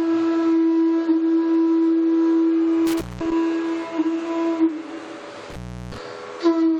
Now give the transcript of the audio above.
(no speech)